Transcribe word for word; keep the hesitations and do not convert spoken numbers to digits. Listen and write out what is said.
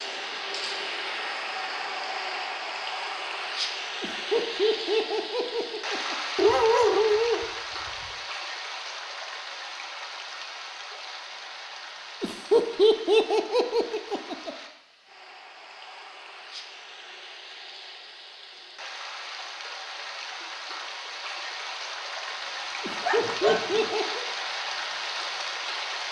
(no speech)